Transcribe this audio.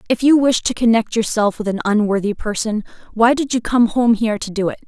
If you wish to connect yourself with an unworthy person, why did you come home here to do it?